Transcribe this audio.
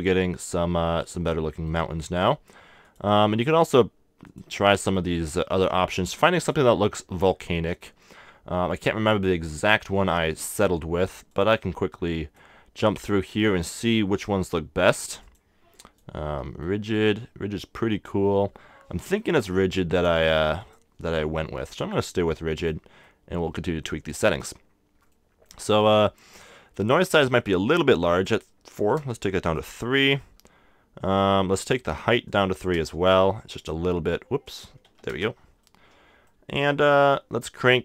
getting some better looking mountains now. And you can also try some of these other options, finding something that looks volcanic. I can't remember the exact one I settled with, but I can quickly jump through here and see which ones look best. Rigid's pretty cool. I'm thinking it's rigid that I went with, so I'm going to stay with rigid, and we'll continue to tweak these settings. So the noise size might be a little bit large at 4. Let's take that down to 3. Let's take the height down to 3 as well. It's just a little bit. Whoops. There we go. And let's crank